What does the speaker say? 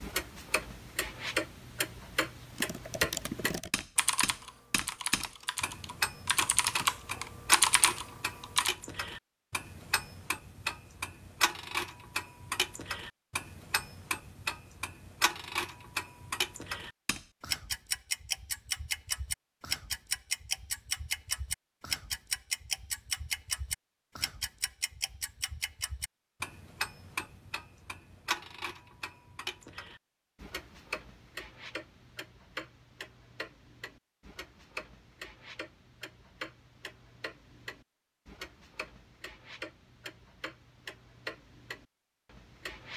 (no speech)